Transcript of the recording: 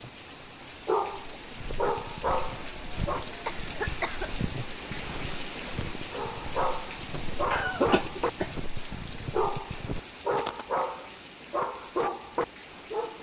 (no speech)